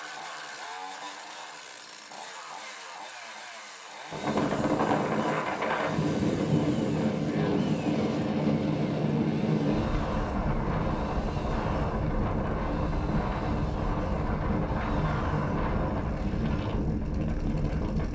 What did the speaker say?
(no speech)